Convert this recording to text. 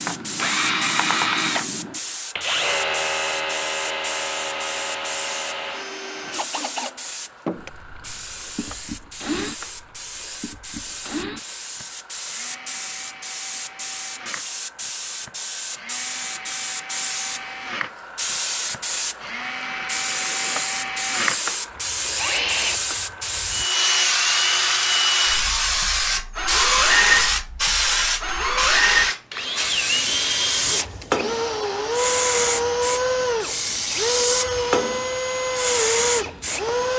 (no speech)